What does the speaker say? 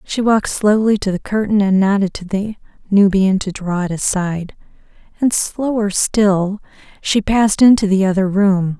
She walked slowly to the curtain and nodded to the Nubian to draw it aside. And slower still, she passed into the other room.